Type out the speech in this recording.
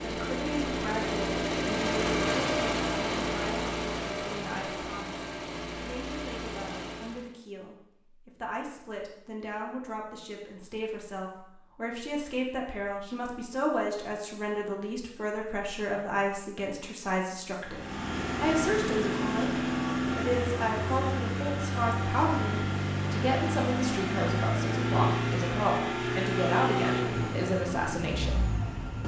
If the ice split, then down will drop the ship and stave herself, or if she escape that peril, she must be so wedged as to render the least further pressure of the ice against her sides destructive. I have searched those upon, that is, I have called to the full as far as the power limit. To get in some of the streetcars about 6 o'clock is a problem, and to get out again is an assassination.